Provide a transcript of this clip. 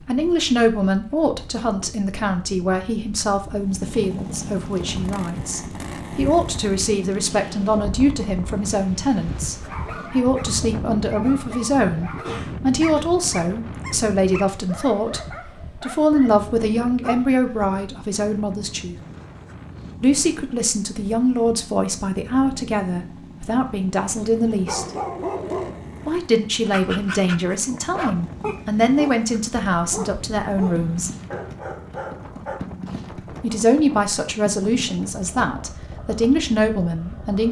An English nobleman ought to hunt in the county where he himself owns the fields over which he rides. He ought to receive the respect and honour due to him from his own tenants. He ought to sleep under a roof of his own, and he ought also, so Lady Lufton thought, to fall in love with a young embryo bride of his own mother's troop. Lucy could listen to the young lord's voice by the hour together without being dazzled in the least. Why didn't she label him dangerous in time? And then they went into the house and up to their own rooms. It is only by such resolutions as that English noblemen and